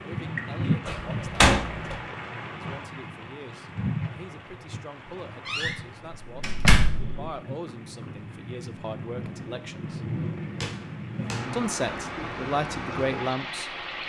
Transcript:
Living Elliott at Rochdale. He's wanted it for years. He's a pretty strong puller at headquarters, that's what. Bar owes him something for years of hard work at elections. Sunset. We lighted the great lamps.